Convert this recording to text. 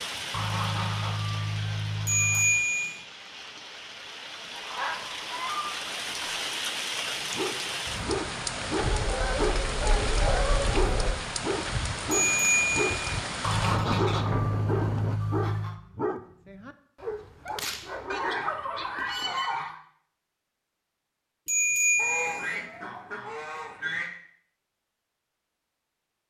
(no speech)